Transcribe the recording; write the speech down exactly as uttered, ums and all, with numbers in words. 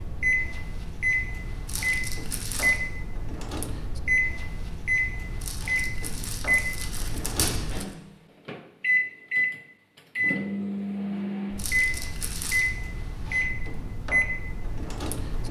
(no speech)